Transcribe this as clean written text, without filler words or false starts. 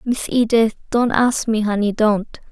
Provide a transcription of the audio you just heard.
Miss Edith, don't ask me, honey, don't.